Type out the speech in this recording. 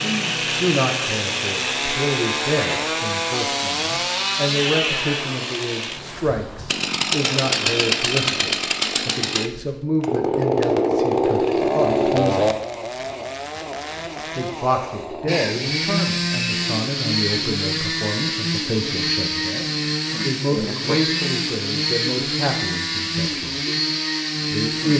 Do not transport will be fair in the first one, and the repetition of the word strikes is not characteristic of the grace of movement and delicacy of Turkish music. The Bacchic Day is charming, and the sonnet on the open air performance of the faithful Shepard is most gracefully phrased and most happy in conception.